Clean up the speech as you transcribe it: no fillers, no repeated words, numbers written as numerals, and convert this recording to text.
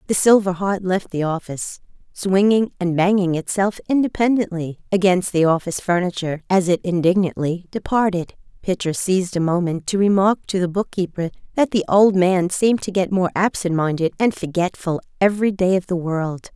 The Silverheart left the office, swinging and banging itself independently against the office furniture as it indignantly departed. Pitcher seized a moment to remark to the bookkeeper that the old man seemed to get more absent-minded and forgetful every day of the world.